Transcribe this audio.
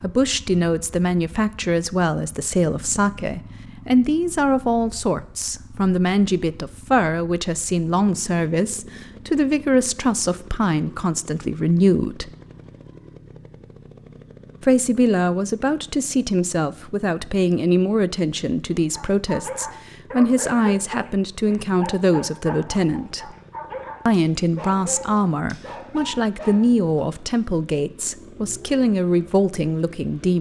A bush denotes the manufacture as well as the sale of sake, and these are of all sorts, from the mangy bit of fir, which has seen long service, to the vigorous truss of pine constantly renewed. Fray Sibylla was about to seat himself without paying any more attention to these protests, when his eyes happened to encounter those of the lieutenant. A giant in brass armor, much like the Neo of temple gates, was killing a revolting-looking demon.